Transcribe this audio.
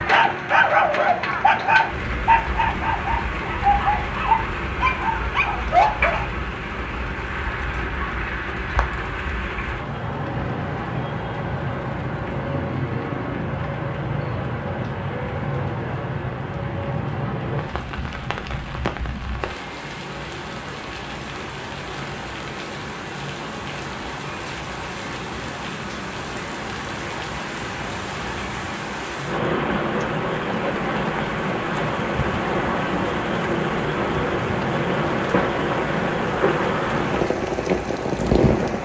(no speech)